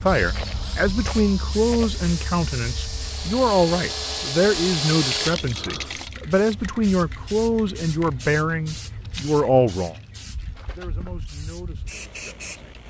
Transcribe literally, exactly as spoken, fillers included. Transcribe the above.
fire. As between clothes and countenance, you're all right. There is no discrepancy. But as between your clothes and your bearing, you're all wrong. There is a most noticeable discrepancy.